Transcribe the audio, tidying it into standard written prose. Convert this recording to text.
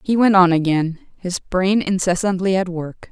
He went on again, his brain incessantly at work.